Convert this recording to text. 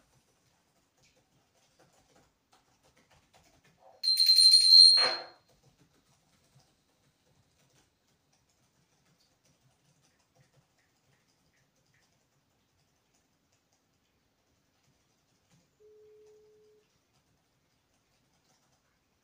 (no speech)